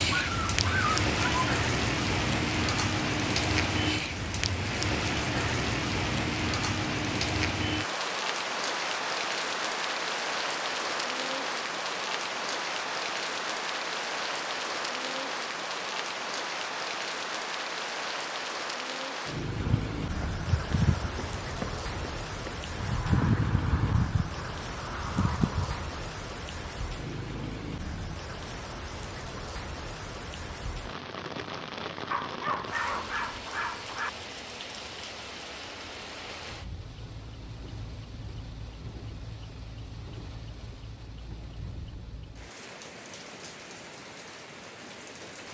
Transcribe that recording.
(no speech)